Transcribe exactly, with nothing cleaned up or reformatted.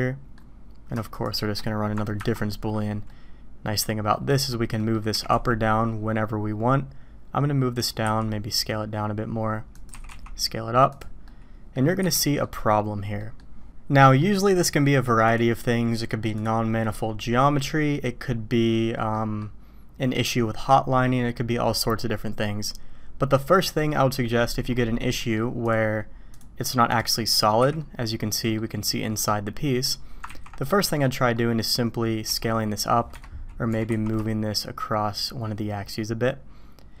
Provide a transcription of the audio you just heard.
And of course, we're just going to run another difference boolean. Nice thing about this is we can move this up or down whenever we want. I'm going to move this down, maybe scale it down a bit more, scale it up, and you're going to see a problem here. Now, usually this can be a variety of things. It could be non-manifold geometry, it could be um, an issue with hotlining, it could be all sorts of different things. But the first thing I would suggest, if you get an issue where it's not actually solid, as you can see, we can see inside the piece, the first thing I'd try doing is simply scaling this up, or maybe moving this across one of the axes a bit.